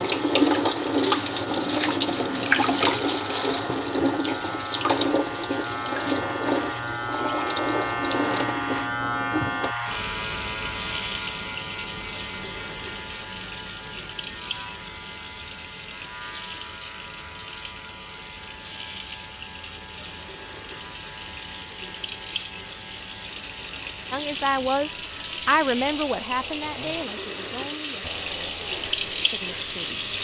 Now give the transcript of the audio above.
Young as I was, I remember what happened that day like it was only yesterday.